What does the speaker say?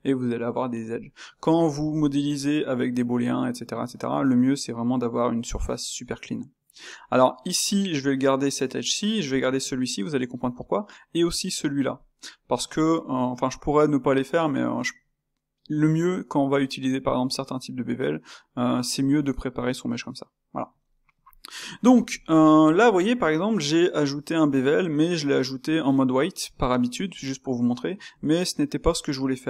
et vous allez avoir des edges. Quand vous modélisez avec des booléens, etc., le mieux c'est vraiment d'avoir une surface super clean. Alors ici, je vais garder cet edge-ci, je vais garder celui-ci, vous allez comprendre pourquoi, et aussi celui-là. Parce que, enfin je pourrais ne pas les faire, mais le mieux, quand on va utiliser par exemple certains types de bevel, c'est mieux de préparer son mesh comme ça. Voilà. Donc là vous voyez par exemple j'ai ajouté un bevel, mais je l'ai ajouté en mode white par habitude, juste pour vous montrer, mais ce n'était pas ce que je voulais faire.